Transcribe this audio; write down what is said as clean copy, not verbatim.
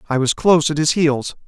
I was close at his heels.